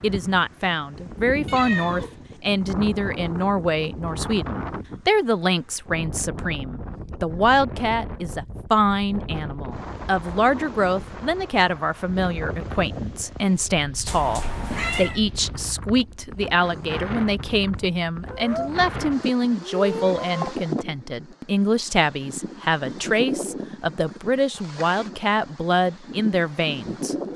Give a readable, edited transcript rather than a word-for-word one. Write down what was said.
It is not found very far north and neither in Norway nor Sweden. There the lynx reigns supreme. The wildcat is a fine animal, of larger growth than the cat of our familiar acquaintance, and stands tall. They each squeaked the alligator when they came to him and left him feeling joyful and contented. English tabbies have a trace of the British wildcat blood in their veins.